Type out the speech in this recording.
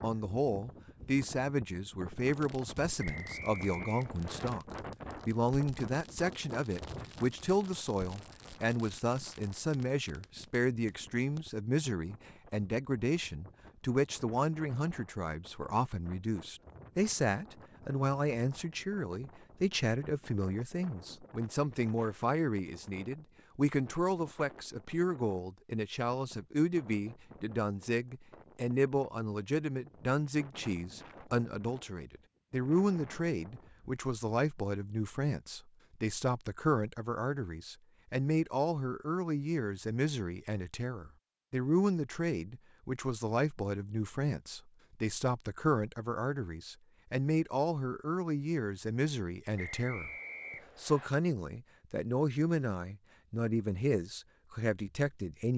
On the whole, these savages were favorable specimens of the Algonquin stock, belonging to that section of it which tilled the soil, and was thus in some measure spared the extremes of misery and degradation to which the wandering hunter tribes were often reduced. They sat, and while I answered cheerily they chatted of familiar things. When something more fiery is needed, we can twirl the flecks of pure gold in a chalice of eau de vie de Danzig and nibble on legitimate Danzig cheese unadulterated. They ruined the trade which was the lifeblood of New France. They stopped the current of her arteries, and made all her early years a misery and a terror. They ruined the trade which was the lifeblood of New France. They stopped the current of her arteries, and made all her early years a misery and a terror, so cunningly that no human eye, not even his, could have detected any